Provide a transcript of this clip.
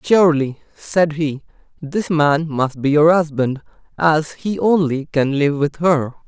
"Surely," said he, "this man must be your husband, as he only can live with her."